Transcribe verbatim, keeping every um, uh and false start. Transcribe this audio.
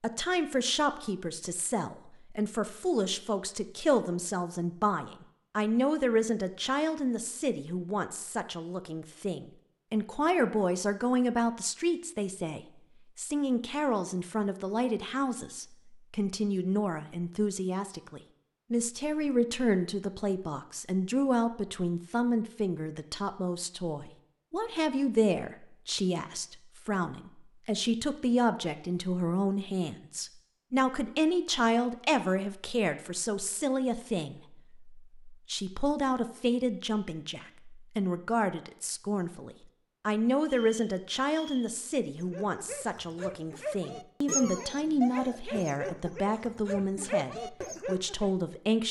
A time for shopkeepers to sell, and for foolish folks to kill themselves in buying. I know there isn't a child in the city who wants such a looking thing. And choir boys are going about the streets, they say, singing carols in front of the lighted houses, continued Nora enthusiastically. Miss Terry returned to the playbox and drew out between thumb and finger the topmost toy. "What have you there?" she asked, frowning, as she took the object into her own hands. "Now could any child ever have cared for so silly a thing?" She pulled out a faded jumping jack and regarded it scornfully. "I know there isn't a child in the city who wants such a looking thing." Even the tiny knot of hair at the back of the woman's head, which told of anxious